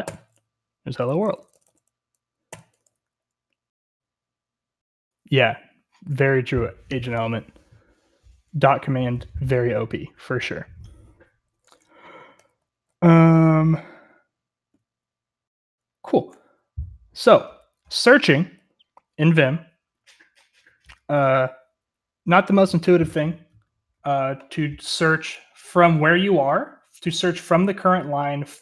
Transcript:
Here's hello world. Yeah, very true, Agent Element. Dot command, very OP, for sure. Cool. So, searching in Vim, not the most intuitive thing to search from where you are, to search from the current line